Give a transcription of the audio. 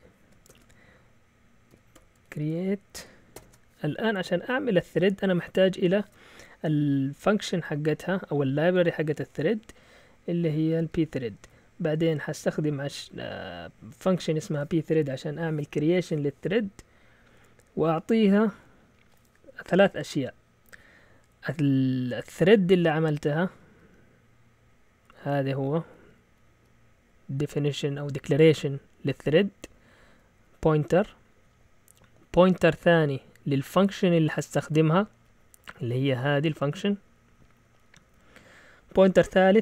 create. الآن عشان أعمل الثريد أنا محتاج إلى الفانكشن حقتها أو اللايبراري حقت الثريد اللي هي البي ثريد. بعدين هستخدم فانكشن اسمها بي ثريد عشان أعمل creation للثريد، وأعطيها 3 أشياء. الثريد اللي عملتها هذا هو definition أو declaration للثريد، pointer ثاني للفانكشن اللي هستخدمها اللي هي هذه الفانكشن، pointer ثالث